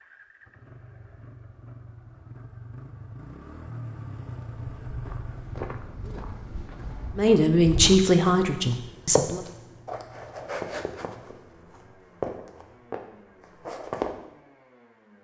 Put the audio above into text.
Made of being chiefly hydrogen.